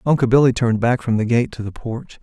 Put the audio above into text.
Unc' Billy turned back from the gate to the porch.